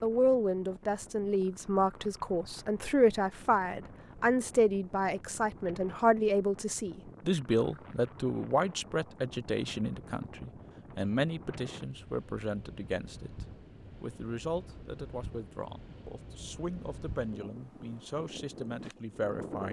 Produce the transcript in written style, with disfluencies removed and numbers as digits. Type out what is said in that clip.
A whirlwind of dust and leaves marked his course, and through it I fired, unsteadied by excitement and hardly able to see. This bill led to widespread agitation in the country, and many petitions were presented against it, with the result that it was withdrawn. Of the swing of the pendulum being so systematically verified